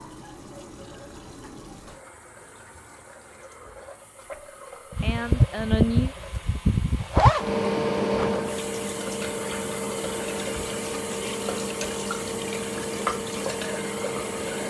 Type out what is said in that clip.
And underneath.